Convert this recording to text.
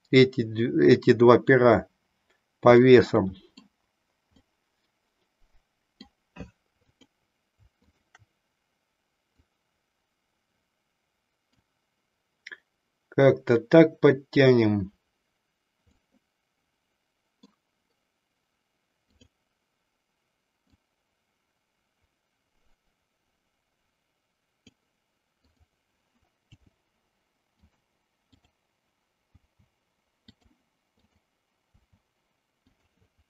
эти два пера по весам. Как-то так подтянем.